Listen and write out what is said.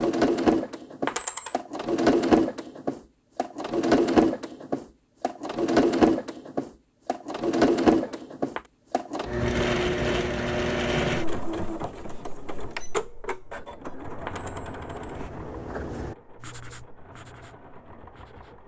(no speech)